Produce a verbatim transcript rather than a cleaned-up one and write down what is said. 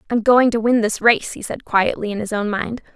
"I'm going to win this race," he said quietly in his own mind.